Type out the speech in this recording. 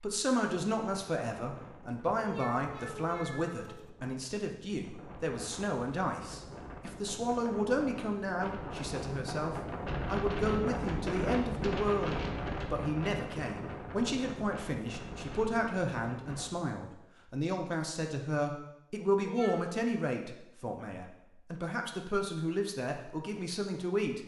But summer does not last forever, and by the flowers withered, and instead of dew, there was snow and ice. If the swallow would only come now, she said to herself, I would go with him to the end of the world. But he never came. When she had quite finished, she put out her hand and smiled, and the old mouse said to her, It will be warm at any rate, thought Maya, and perhaps the person who lives there will give me something to eat.